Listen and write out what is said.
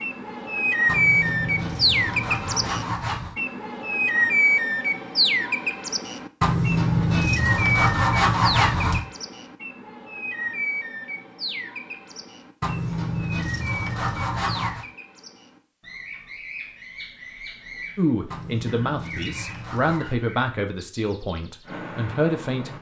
Into the mouthpiece, ran the paper back over the steel point, and heard a faint